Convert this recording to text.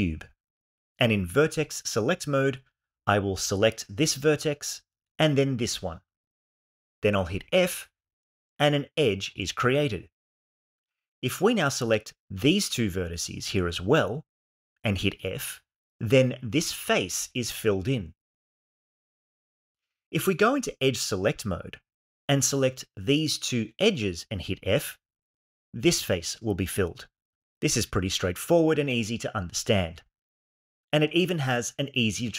cube. And in vertex select mode, I will select this vertex and then this one. Then I'll hit F and an edge is created. If we now select these two vertices here as well and hit F, then this face is filled in. If we go into edge select mode and select these two edges and hit F, this face will be filled. This is pretty straightforward and easy to understand. And it even has an easy